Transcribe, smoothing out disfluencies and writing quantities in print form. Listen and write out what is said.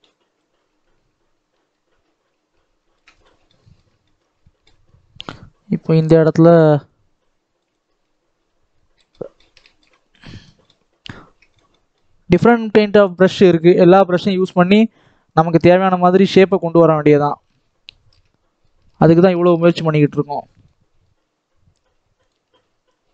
இப்போ இந்த இடத்துல டிஃப்ரெண்ட் கைண்ட் ஆஃப் ப்ரஷ் இருக்குது. எல்லா ப்ரஷ்ஷையும் யூஸ் பண்ணி நமக்கு தேவையான மாதிரி ஷேப்பை கொண்டு வர வேண்டியதான். அதுக்கு தான் இவ்வளோ முயற்சி பண்ணிக்கிட்டு இருக்கோம்.